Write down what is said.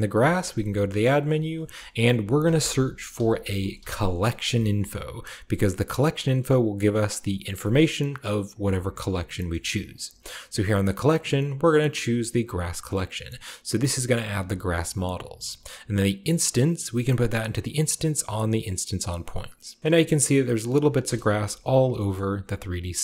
the grass, we can go to the add menu and we're going to search for a collection info, because the collection info will give us the information of whatever collection we choose. So here on the collection, we're going to choose the grass collection. So this is going to add the grass models. And then the instance, we can put that into the instance on points. And now you can see that there's little bits of grass all over the 3D